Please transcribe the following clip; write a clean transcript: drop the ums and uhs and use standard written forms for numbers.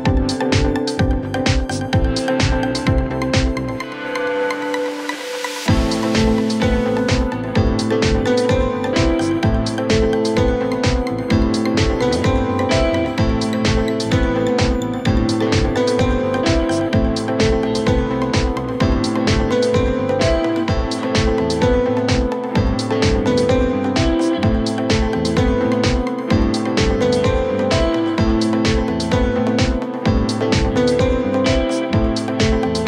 (no speech)